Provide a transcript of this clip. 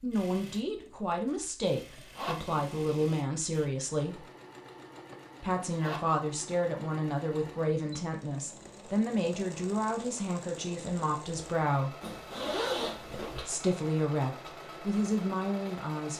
"No, indeed, quite a mistake," replied the little man seriously. Patsy and her father stared at one another with grave intentness. Then the Major drew out his handkerchief and mopped his brow. Stiffly erect, with his admiring eyes